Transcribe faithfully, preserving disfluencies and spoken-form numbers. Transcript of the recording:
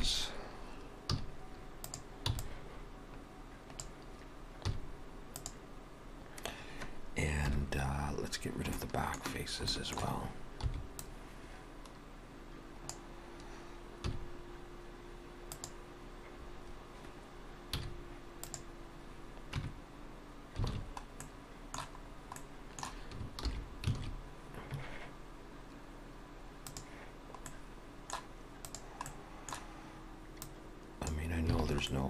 And uh, let's get rid of the back faces as well. No